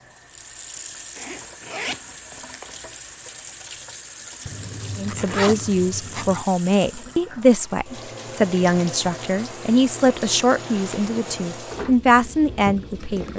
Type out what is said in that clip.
The boys use for homemade. This way, said the young instructor, and he slipped a short fuse into the tube and fastened the end with paper.